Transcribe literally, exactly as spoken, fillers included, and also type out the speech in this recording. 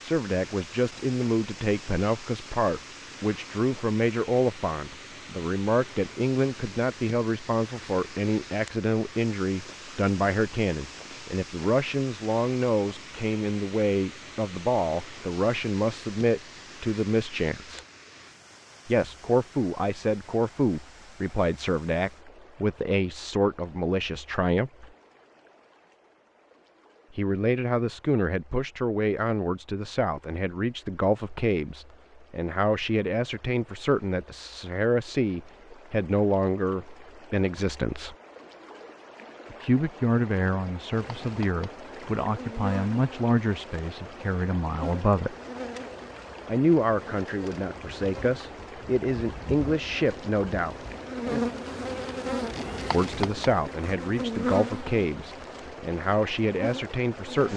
Servadac was just in the mood to take Panofka's part, which drew from Major Oliphant the remark that England could not be held responsible for any accidental injury done by her cannon, and if the Russians' long nose came in the way of the ball, the Russian must submit to the mischance. "Yes, Corfu, I said Corfu," replied Servadac, with a sort of malicious triumph. He related how the schooner had pushed her way onwards to the south, and had reached the Gulf of Cabes, and how she had ascertained for certain that the Sahara Sea had no longer in existence. A cubic yard of air on the surface of the earth would occupy a much larger space if carried a mile above it. I knew our country would not forsake us. It is an English ship, no doubt. Towards to the south, and had reached the Gulf of Cabes, and how she had ascertained for certain